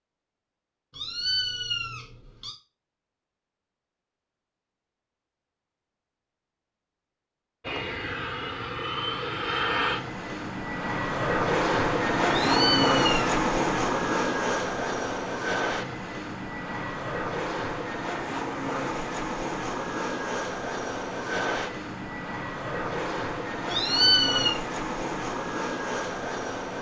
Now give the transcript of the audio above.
(no speech)